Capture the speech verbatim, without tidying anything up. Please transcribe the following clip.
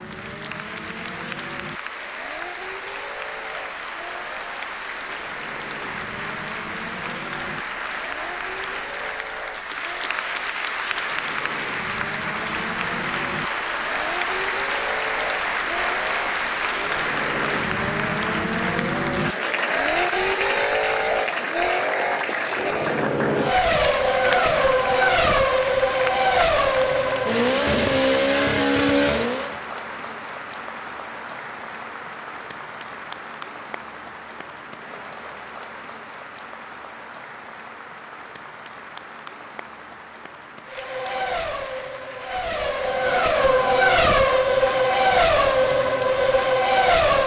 (no speech)